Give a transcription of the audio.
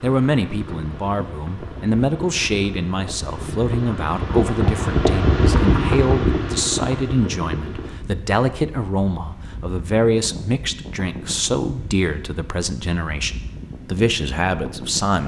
There were many people in the bar room, and the medical shade and myself floating about over the different tables inhaled with decided enjoyment the delicate aroma of the various mixed drinks so dear to the present generation. The vicious habits of Simon